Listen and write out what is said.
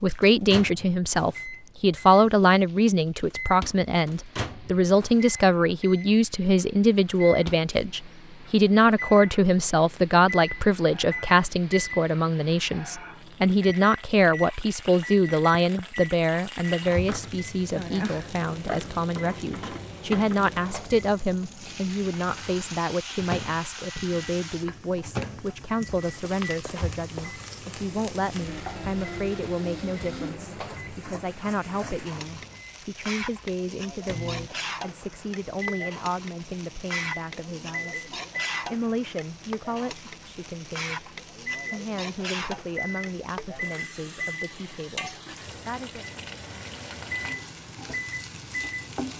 With great danger to himself, he had followed a line of reasoning to its proximate end. The resulting discovery he would use to his individual advantage. He did not accord to himself the godlike privilege of casting discord among the nations, and he did not care what peaceful zoo the lion, the bear, and the various species of eagle found as common refuge. She had not asked it of him, and he would not face that which she might ask if he obeyed the weak voice, which counseled a surrender to her judgment. If you won't let me, I am afraid it will make no difference, because I cannot help it, you know. He trained his gaze into the void, and succeeded only in augmenting the pain back of his eyes. Immolation, you call it? She continued, her hands moving quickly among the appurtenances of the tea table. That is it.